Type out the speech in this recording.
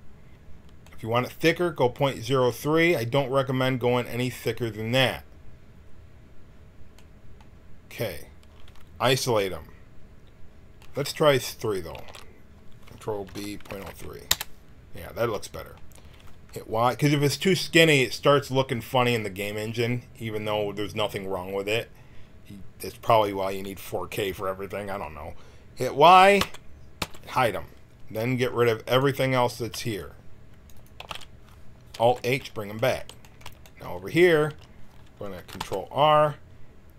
If you want it thicker, go 0.03. I don't recommend going any thicker than that. Okay. Isolate them. Let's try 3 though. Control B, 0.03. Yeah, that looks better. Hit Y, because if it's too skinny, it starts looking funny in the game engine, even though there's nothing wrong with it. That's probably why you need 4K for everything. I don't know. Hit Y, hide them. Then get rid of everything else that's here. Alt H, bring them back. Now over here, we're going to Control R,